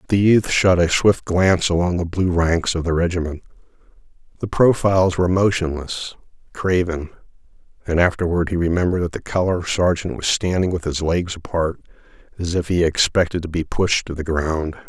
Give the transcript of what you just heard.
The youth shot a swift glance along the blue ranks of the regiment. The profiles were motionless, craven, and afterward he remembered that the color sergeant was standing with his legs apart, as if he expected to be pushed to the ground.